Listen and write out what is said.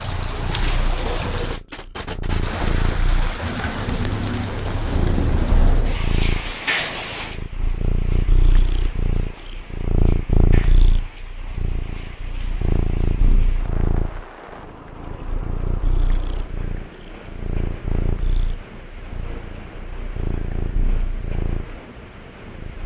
(no speech)